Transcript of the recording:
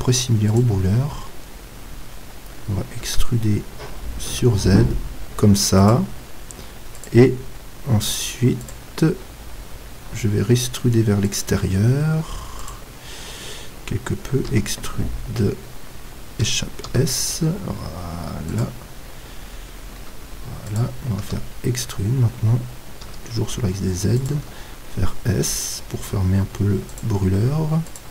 peu similaire au brûleur. On va extruder sur Z, comme ça. Et ensuite, je vais réextruder vers l'extérieur. Quelque peu, extrude, échappe S. Voilà. Voilà, on va faire extrude maintenant. Toujours sur l'axe des Z. Faire S pour fermer un peu le brûleur.